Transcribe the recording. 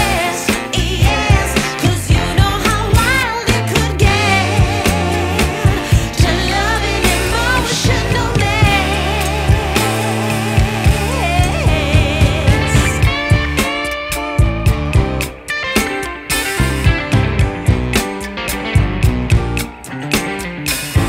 (no speech)